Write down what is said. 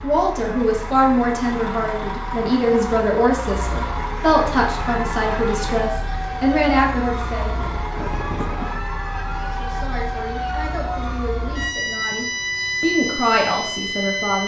Walter, who was far more tender-hearted than either his brother or sister, felt touched by the sight of her distress, and ran after her, saying, "I'm so sorry for you, and I don't think you were the least bit naughty." "You needn't cry, Elsie," said her father.